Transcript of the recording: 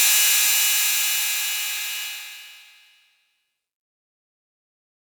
(no speech)